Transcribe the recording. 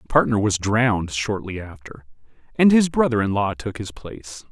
Partner was drowned shortly after, and his brother-in-law took his place.